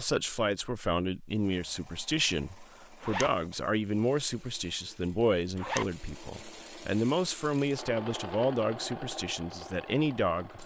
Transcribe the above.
such fights were founded in mere superstition, for dogs are even more superstitious than boys and colored people. And the most firmly established of all dog superstitions is that any dog